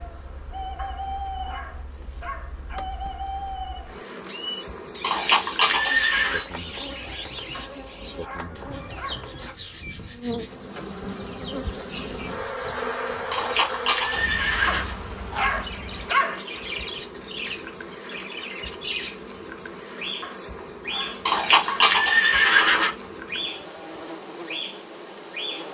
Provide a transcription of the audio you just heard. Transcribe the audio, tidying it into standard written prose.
Totalmente, totalmente.